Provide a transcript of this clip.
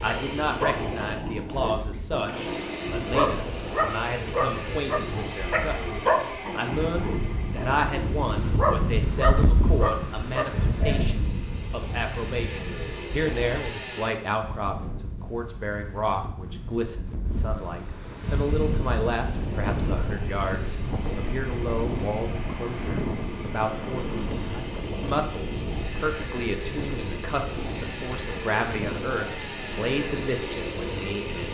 I did not recognize the applause as such, but later, when I had become acquainted with their customs, I learned that I had won what they seldom accord a manifestation of approbation. Here and there were slight outcroppings of quartz-bearing rock which glistened in the sunlight, and a little to my left, perhaps 100 yards, appeared a low, walled enclosure about 4 feet in height. Muscles, perfectly attuned and accustomed to the force of gravity on earth, played the mischief with me